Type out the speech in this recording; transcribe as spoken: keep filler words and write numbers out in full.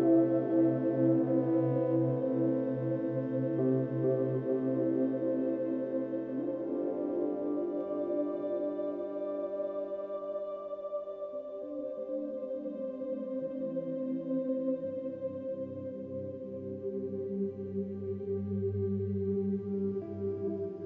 (no speech)